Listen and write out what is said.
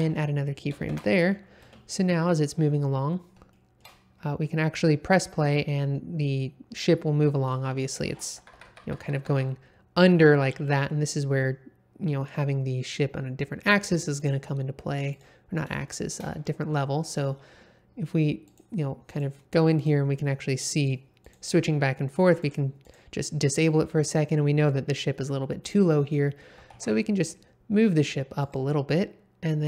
and add another keyframe there. So now as it's moving along, we can actually press play and the ship will move along. Obviously it's, kind of going under like that. And this is where, having the ship on a different axis is going to come into play, or not axis, different level. So if we, kind of go in here and we can actually see switching back and forth, we can just disable it for a second. And we know that the ship is a little bit too low here. So we can just move the ship up a little bit and then